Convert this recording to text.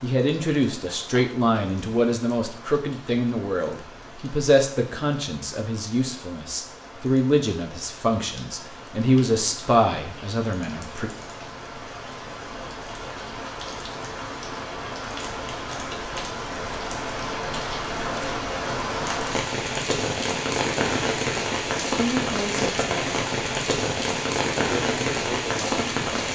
He had introduced a straight line into what is the most crooked thing in the world. He possessed the conscience of his usefulness, the religion of his functions, and he was a spy, as other men are